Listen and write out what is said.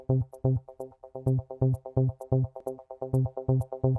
(no speech)